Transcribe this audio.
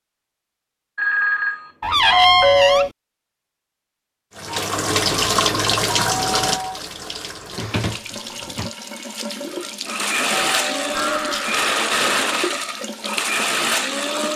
(no speech)